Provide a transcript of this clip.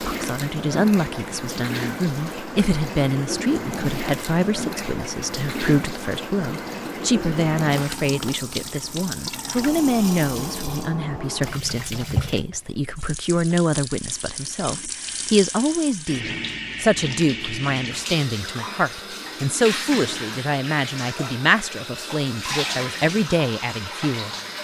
thought it is unlucky this was done in a room. If it had been in the street, we could have had 5 or 6 witnesses to have proved the first blow. Cheaper than I am afraid we shall get this one. For when a man knows, from the unhappy circumstances of the case, that you can procure no other witness but himself, he is always doomed. Such a dupe was my understanding to my heart, and so foolishly did I imagine I could be master of a flame to which I was every day adding fuel.